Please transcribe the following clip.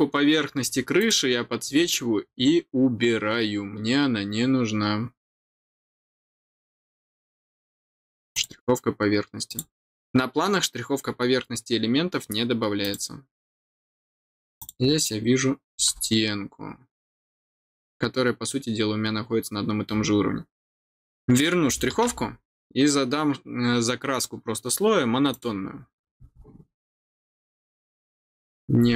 по поверхности крыши я подсвечиваю и убираю. Мне она не нужна. Штриховка поверхности. На планах штриховка поверхности элементов не добавляется. Здесь я вижу стенку, которая, по сути дела, у меня находится на одном и том же уровне. Верну штриховку и задам закраску просто слоя монотонную. Не